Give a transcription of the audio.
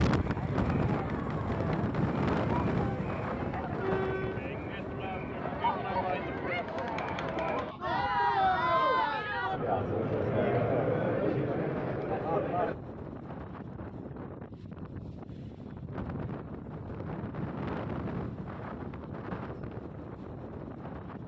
(no speech)